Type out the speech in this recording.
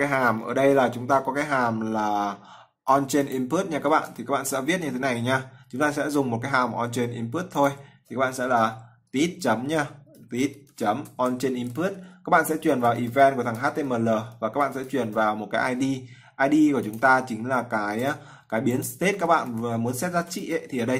cái hàm ở đây là chúng ta có cái hàm là on-chain input nha các bạn. Thì các bạn sẽ viết như thế này nha. Chúng ta sẽ dùng một cái hàm on-chain input thôi. Thì các bạn sẽ là tit chấm nha, tit chấm on-chain input. Các bạn sẽ truyền vào event của thằng HTML và các bạn sẽ truyền vào một cái ID. ID của chúng ta chính là cái biến state các bạn muốn set giá trị ấy. Thì ở đây